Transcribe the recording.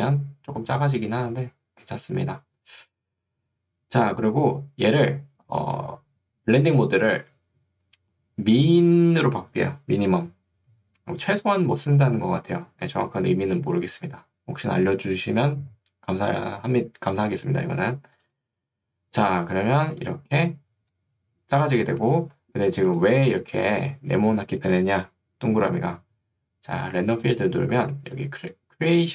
조금 작아지긴 하는데 괜찮습니다. 자, 그리고 얘를 블렌딩 모드를 민으로 바꿀게요. 미니멈. 최소한 뭐 쓴다는 것 같아요. 네, 정확한 의미는 모르겠습니다. 혹시나 알려주시면 감사하겠습니다. 이거는. 자, 그러면 이렇게 작아지게 되고, 근데 지금 왜 이렇게 네모나게 변했냐? 동그라미가. 자, 랜덤 필드 누르면 여기 크리에이션